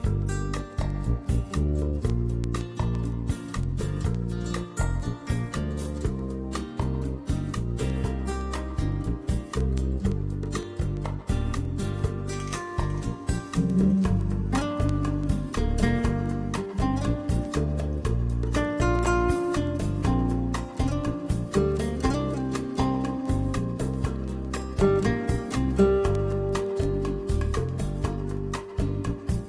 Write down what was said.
(no speech)